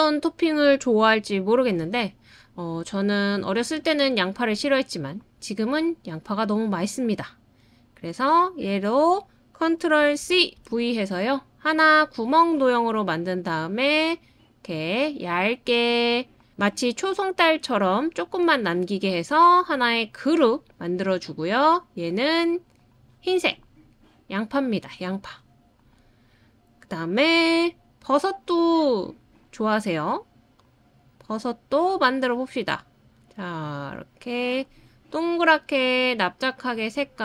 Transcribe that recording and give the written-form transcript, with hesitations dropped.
어떤 토핑을 좋아할지 모르겠는데 저는 어렸을 때는 양파를 싫어했지만 지금은 양파가 너무 맛있습니다. 그래서 얘로 컨트롤 C, V 해서요. 하나 구멍 도형으로 만든 다음에 이렇게 얇게 마치 초송달처럼 조금만 남기게 해서 하나의 그룹 만들어 주고요. 얘는 흰색 양파입니다. 양파. 그 다음에 버섯도 좋아하세요. 버섯도 만들어 봅시다. 자, 이렇게 동그랗게 납작하게 색깔